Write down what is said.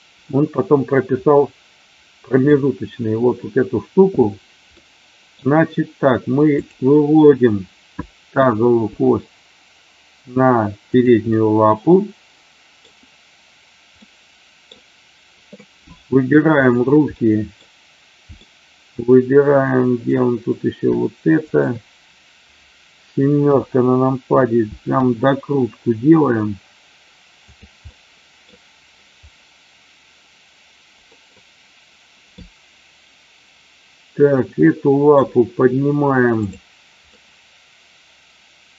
Он потом прописал промежуточные вот эту штуку. Значит так, мы выводим тазовую кость на переднюю лапу. Выбираем руки. Выбираем, где он тут еще вот это. Семерка на нампаде. Там докрутку делаем. Так, эту лапу поднимаем